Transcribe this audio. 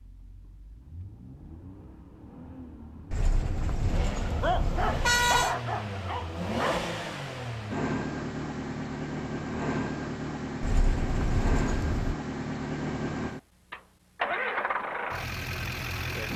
(no speech)